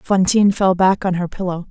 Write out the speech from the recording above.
Fantine fell back on her pillow.